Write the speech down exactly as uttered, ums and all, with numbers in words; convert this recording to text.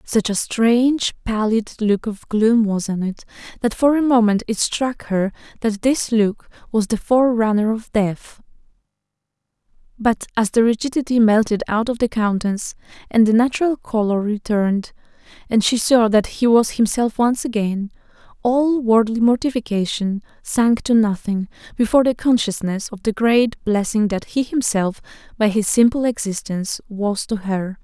Such a strange, pallid look of gloom was on it, that for a moment it struck her that this look was the forerunner of death. But as the rigidity melted out of the countenance, and the natural colour returned, and she saw that he was himself once again, all worldly mortification sank to nothing before the consciousness of the great blessing that he himself, by his simple existence, was to her.